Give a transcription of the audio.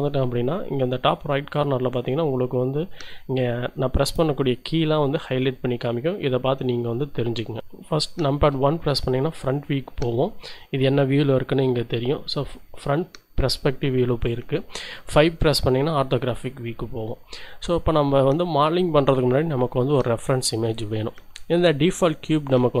வந்துட்டேன் அப்படின்னா இங்கே இந்த டாப் ரைட் கார்னரில் பார்த்தீங்கன்னா உங்களுக்கு வந்து இங்கே நான் ப்ரெஸ் பண்ணக்கூடிய கீலாம் வந்து ஹைலைட் பண்ணி காமிக்கும். இதை பார்த்து நீங்கள் வந்து தெரிஞ்சுக்கங்க. ஃபர்ஸ்ட் நம்பர் 1 ப்ரெஸ் பண்ணிங்கன்னா ஃப்ரண்ட் வியூக்கு போகும். இது என்ன வியூவில் இருக்குன்னு இங்கே தெரியும். ஸோ ஃப்ரண்ட் பெர்ஸ்பெக்டிவ் வியூவில் போயிருக்கு. 5 ப்ரெஸ் பண்ணிங்கன்னா ஆர்த்தோகிராஃபிக் வியூக்கு போகும். ஸோ இப்போ நம்ம வந்து மாடலிங் பண்ணுறதுக்கு முன்னாடி நமக்கு வந்து ஒரு ரெஃபரன்ஸ் இமேஜ் வேணும். இந்த டிஃபால்ட் கியூப் நமக்கு